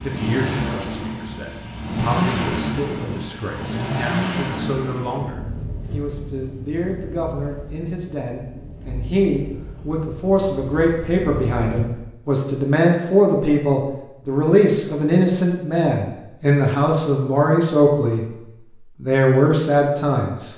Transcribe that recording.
50 years ago, the speaker said, poverty was still a disgrace, and it's so no longer. He was to beard the governor in his den, and he, with the force of a great paper behind him, was to demand for the people the release of an innocent man. In the house of Maurice Oakley there were sad times.